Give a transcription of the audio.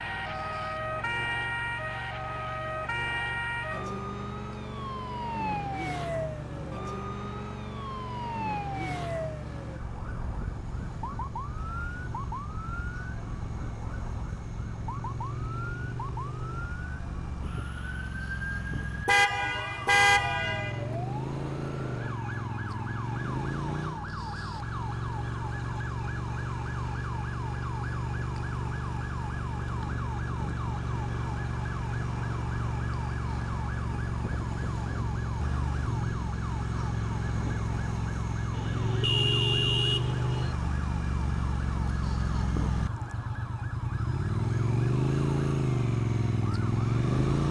(no speech)